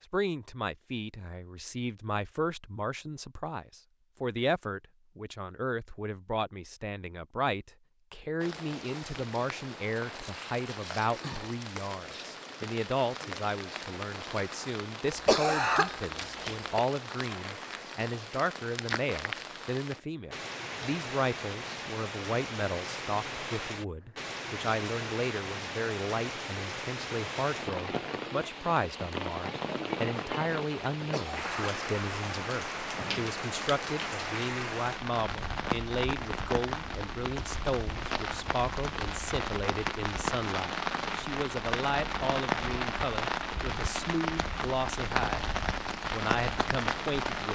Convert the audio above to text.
Springing to my feet, I received my first Martian surprise. For the effort, which on Earth would have brought me standing upright, carried me into the Martian air to the height of about 3 yards. In the adult, as I was to learn quite soon, this color deepens to an olive green and is darker in the male than in the female. These rifles were of white metal stocked with wood, which I learned later was very light and intensely hard-grown, much prized on Mars, and entirely unknown to us denizens of Earth. It was constructed of gleaming white marble, inlaid with gold and brilliant stones which sparkled and scintillated in the sunlight. She was of a light olive green color, with a smooth, glossy hide. When I had become acquainted with